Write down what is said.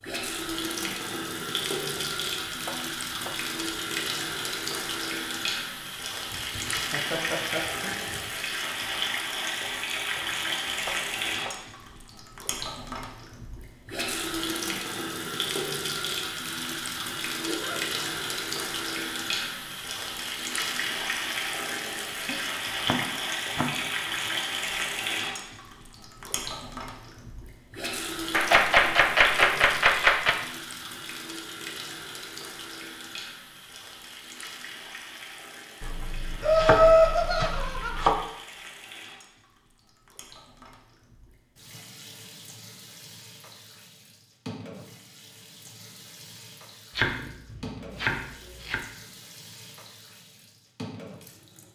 (no speech)